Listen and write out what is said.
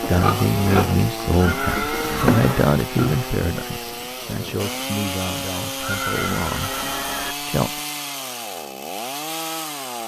God they made me so fat, and I doubt if even paradise can show smooth out all temporal wrong. Ciao.